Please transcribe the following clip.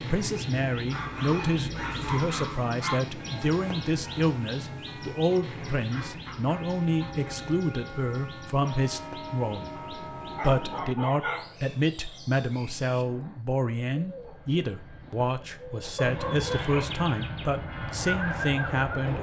Princess Mary noticed to her surprise that during this illness the old prince not only excluded her from his role, but did not admit Mademoiselle Bourienne either. The watch was set as the first time, but the same thing happened